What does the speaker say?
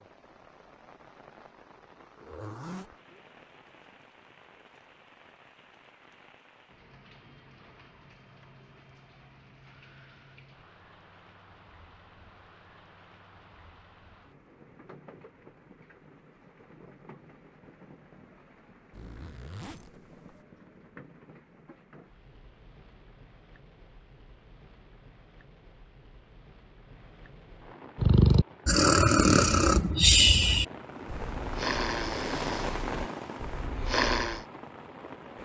(no speech)